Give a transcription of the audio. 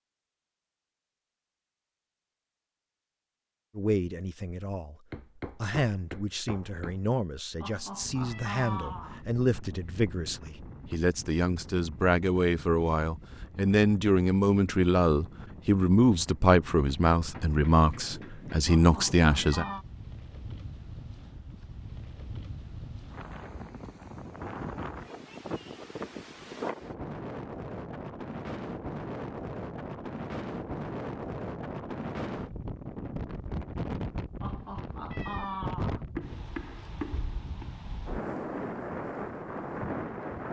weighed anything at all. A hand, which seemed to her enormous, had just seized the handle and lifted it vigorously. He lets the youngsters brag away for a while, and then, during a momentary lull, he removes the pipe from his mouth and remarks, as he knocks the ashes out.